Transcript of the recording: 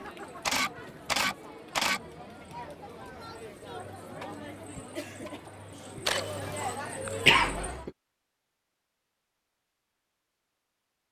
(no speech)